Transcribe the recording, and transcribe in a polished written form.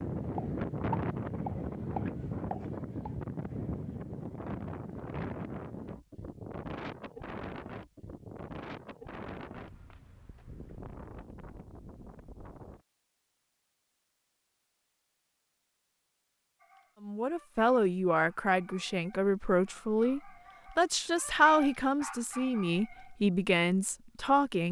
What a fellow you are, cried Grushenka reproachfully. That's just how he comes to see me. He begins talking